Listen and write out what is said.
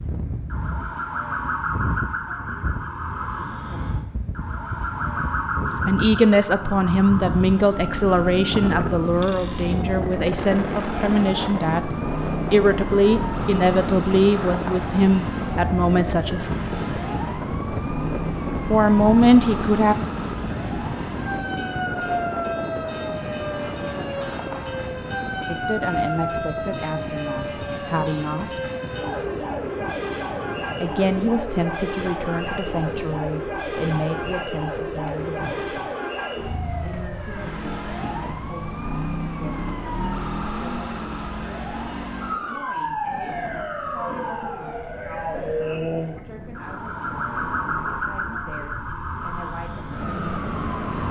An eagerness upon him that mingled exhilaration at the lure of danger with a sense of premonition that, irritably, inevitably was with him at moments such as these. For a moment he could have predicted an unexpected aftermath, had he not? Again he was tempted to return to the sanctuary, and made the attempt of very devout. A mercy was waiting in the cold dark Annoying, eh? Sorry about the noise, growled the bird, jerking out his bill. Hiding there, and I right at the